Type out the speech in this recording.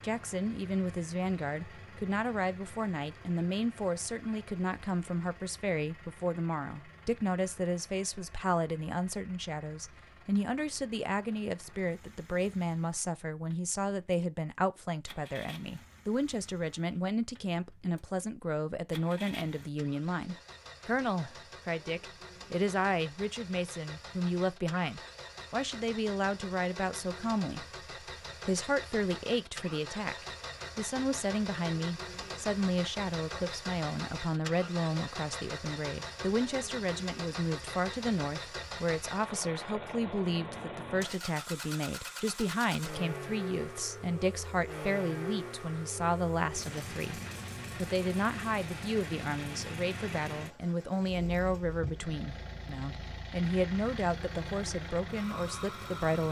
Jackson, even with his vanguard, could not arrive before night, and the main force certainly could not come from Harper's Ferry before the morrow. Dick noticed that his face was pallid in the uncertain shadows, and he understood the agony of spirit that the brave man must suffer when he saw that they had been outflanked by their enemy. The Winchester Regiment went into camp in a pleasant grove at the northern end of the Union line. "Colonel," cried Dick, "it is I, Richard Mason, whom you left behind. Why should they be allowed to ride about so calmly?" His heart fairly ached for the attack. The sun was setting behind me. Suddenly a shadow eclipsed my own upon the red loam across the open grave. The Winchester Regiment was moved far to the north, where its officers hopefully believed that the first attack would be made. Just behind came 3 youths, and Dick's heart fairly leaped when he saw the last of the 3. But they did not hide the view of the armies, arrayed for battle, and with only a narrow river between now, and he had no doubt that the horse had broken or slipped the bridle